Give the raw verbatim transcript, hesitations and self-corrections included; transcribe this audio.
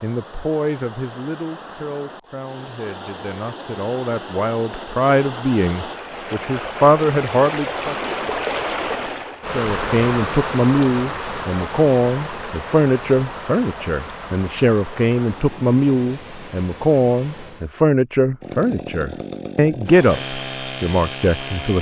In the poise of his little curl-crowned head did there not sit all that wild pride of being which his father had hardly touched. Sheriff came and took my mule and the corn, the furniture, furniture, and the sheriff came and took my mule and my corn, and furniture, furniture. Hey, get up, remarked Jackson to